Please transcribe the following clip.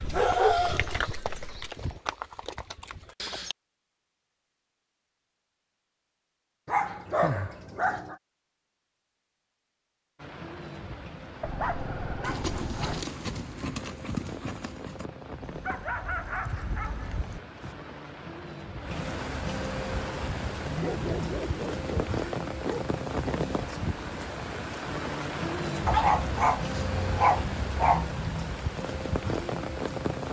(no speech)